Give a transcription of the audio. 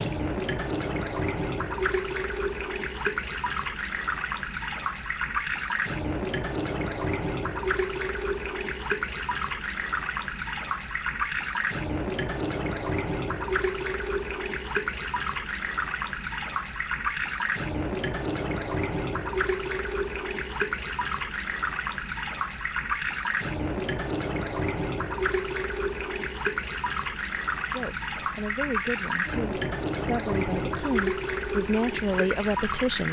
Joke, and a very good one, too. Discovery by the King was naturally a repetition